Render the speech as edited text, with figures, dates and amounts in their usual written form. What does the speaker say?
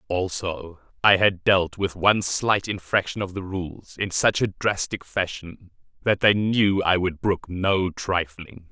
Also, I had dealt with one slight infraction of the rules in such a drastic fashion that they knew I would brook no trifling.